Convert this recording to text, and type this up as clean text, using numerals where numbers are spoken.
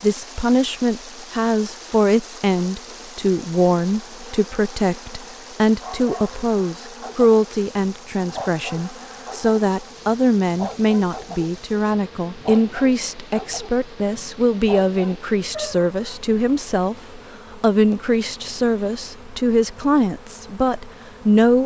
This punishment has for its end to warn, to protect, and to oppose cruelty and transgression, so that other men may not be tyrannical. Increased expertness will be of increased service to himself, of increased service to his clients, but no